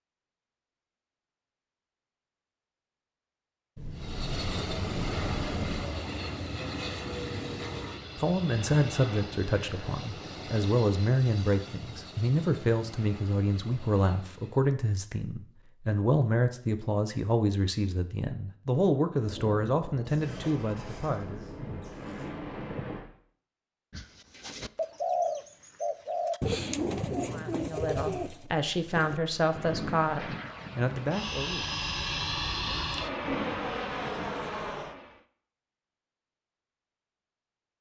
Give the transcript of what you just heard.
Calm and sad subjects are touched upon, as well as merry and bright things, and he never fails to make his audience weep or laugh according to his theme, and well merits the applause he always receives at the end. The whole work of the store is often attended to by the proprietor. Smiling a little, as she found herself thus caught. And at the back,